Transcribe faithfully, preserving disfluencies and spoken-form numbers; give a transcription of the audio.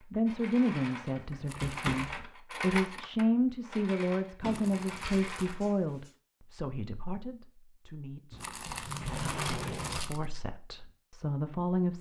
Then Sir Dinadan said to Sir Tristram, It is shame to see the lord's cousin of this place defoiled. So he departed to meet Corset. So the falling of